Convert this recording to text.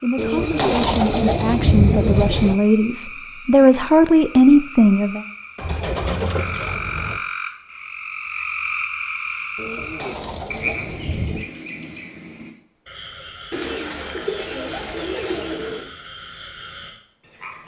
In the conversation and actions of the Russian ladies, there is hardly anything of that.